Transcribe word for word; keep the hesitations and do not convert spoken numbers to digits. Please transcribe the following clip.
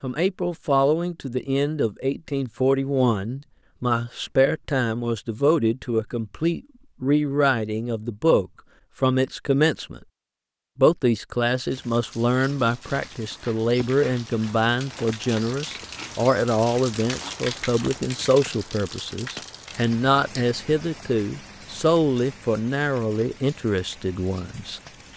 From April following to the end of eighteen forty-one, my spare time was devoted to a complete rewriting of the book from its commencement. Both these classes must learn by practice to labor and combine for generous, or at all events for public and social purposes, and not as hitherto solely for narrowly interested ones.